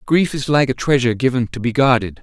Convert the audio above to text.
Grief is like a treasure given to be guarded.